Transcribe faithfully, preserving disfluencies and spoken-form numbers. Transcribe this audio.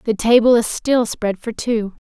The table is still spread for two.